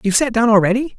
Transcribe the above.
You've sat down already?